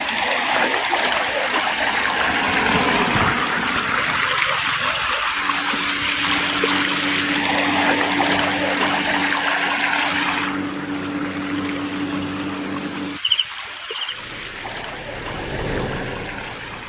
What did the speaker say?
(no speech)